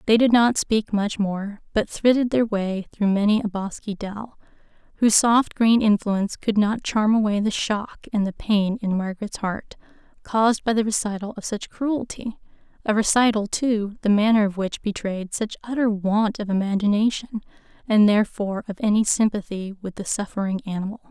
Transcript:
They did not speak much more, but thridded their way through many a bosky dell, whose soft green influence could not charm away the shock and the pain in Margaret's heart, caused by the recital of such cruelty, a recital, too, the manner of which betrayed such utter want of imagination, and therefore of any sympathy with the suffering animal.